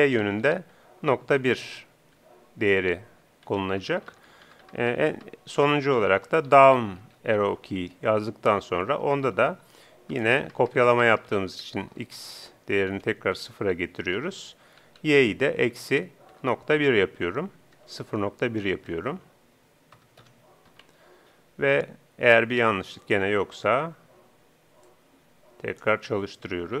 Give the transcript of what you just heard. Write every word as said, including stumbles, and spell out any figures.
yönünde nokta bir değeri konulacak. E, sonuncu olarak da down arrow key yazdıktan sonra onda da yine kopyalama yaptığımız için x değerini tekrar sıfıra getiriyoruz. Y'yi de eksi nokta bir yapıyorum. sıfır nokta bir yapıyorum. Ve eğer bir yanlışlık gene yoksa tekrar çalıştırıyoruz.